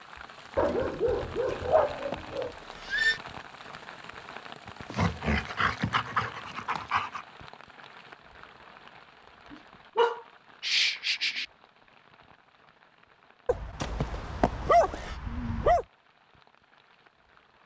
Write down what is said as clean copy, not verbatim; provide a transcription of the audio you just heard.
(no speech)